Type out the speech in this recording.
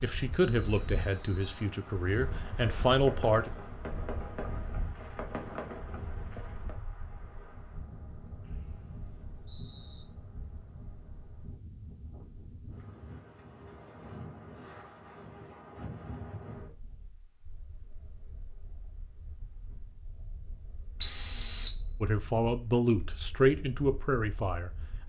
if she could have looked ahead to his future career. And final part. Would have followed the loot straight into a prairie fire,